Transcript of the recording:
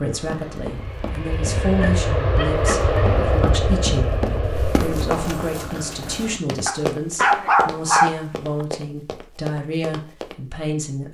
rapidly, and there was formation of blips with much itching. There was often great constitutional disturbance, nausea, vomiting, diarrhea, and pains in the